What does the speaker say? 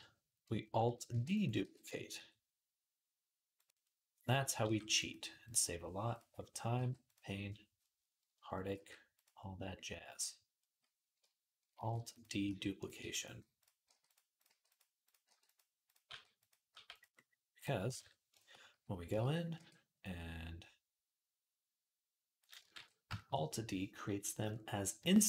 we Alt-D duplicate. That's how we cheat and save a lot of time, pain, heartache, all that jazz. Alt-D duplication. Because when we go in and Alt-D creates them as instances.